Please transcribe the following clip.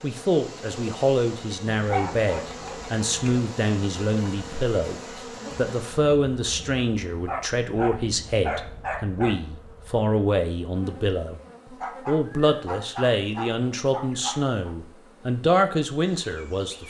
We thought as we hollowed his narrow bed and smoothed down his lonely pillow, that the foe and the stranger would tread o'er his head, and we, far away on the billow. All bloodless lay the untrodden snow, and dark as winter was the